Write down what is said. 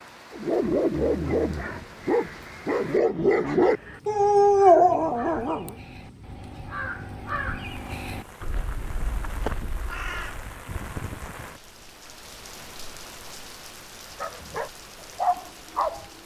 (no speech)